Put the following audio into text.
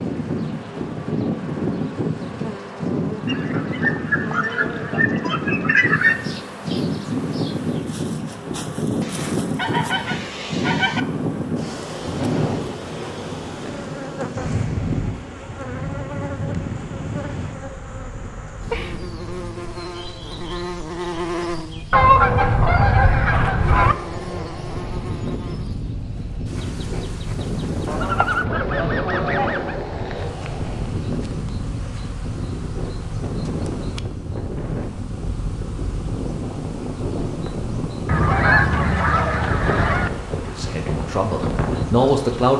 Trouble. Nor was the cloud